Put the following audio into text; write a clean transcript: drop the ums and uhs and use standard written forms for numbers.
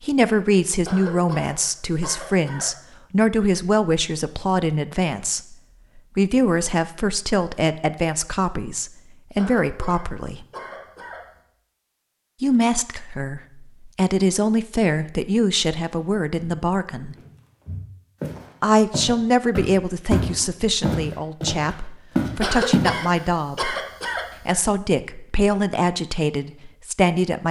He never reads his new romance to his friends, nor do his well-wishers applaud in advance. Reviewers have first tilt at advance copies, and very properly. You masked her, and it is only fair that you should have a word in the bargain. I shall never be able to thank you sufficiently, old chap, for touching up my daub, and saw Dick, pale and agitated, standing at my